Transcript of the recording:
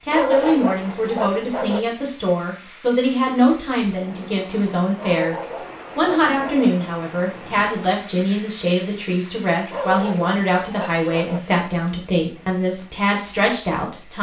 Tad's early mornings were devoted to cleaning at the store, so that he had no time then to give to his own affairs. One hot afternoon, however, Tad had left Jinny in the shade of the trees to rest while he wandered out to the highway and sat down to think. Tad stretched out,